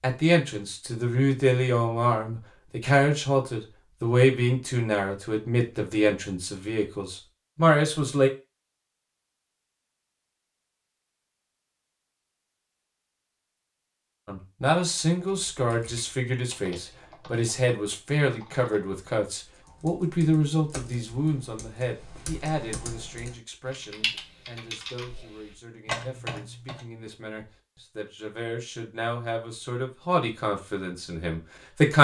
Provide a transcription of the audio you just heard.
At the entrance to the Rue de Lyon-Arme, the carriage halted, the way being too narrow to admit of the entrance of vehicles. Marius was late. Not a single scar disfigured his face, but his head was fairly covered with cuts. What would be the result of these wounds on the head? He added with a strange expression, and as though he were exerting an effort in speaking in this manner, that Javert should now have a sort of haughty confidence in him. The